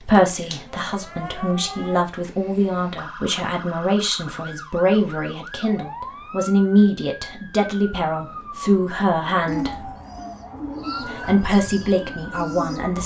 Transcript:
Percy, the husband whom she loved with all the ardour which her admiration for his bravery had kindled, was in immediate, deadly peril through her hand. And Percy Blakeney are one and the